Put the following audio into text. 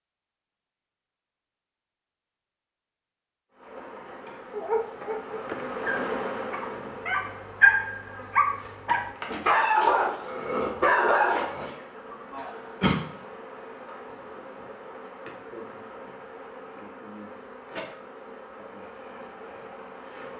(no speech)